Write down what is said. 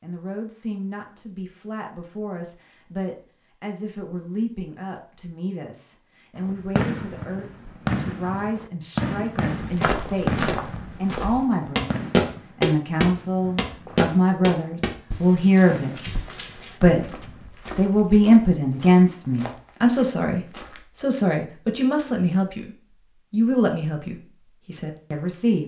and the road seemed not to be flat before us, but as if it were leaping up to meet us, and we waited for the earth to rise and strike us in the face. And all my brothers and the councils of my brothers will hear of it, but they will be impotent against me. I'm so sorry, but you must let me help you. You will let me help you, he said. I receive.